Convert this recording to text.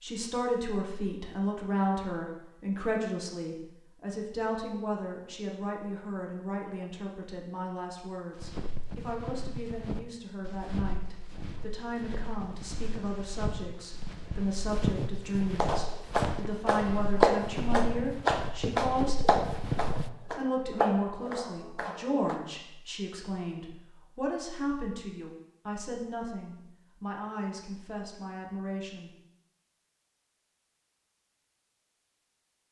She started to her feet and looked round her incredulously, as if doubting whether she had rightly heard and rightly interpreted my last words. If I was to be of any use to her that night, the time had come to speak of other subjects than the subject of dreams. Did the fine weather tempt you, my dear? She paused and looked at me more closely. George, she exclaimed, what has happened to you? I said nothing. My eyes confessed my admiration.